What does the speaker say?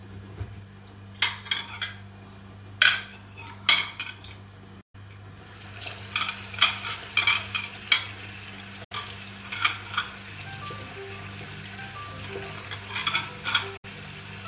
(no speech)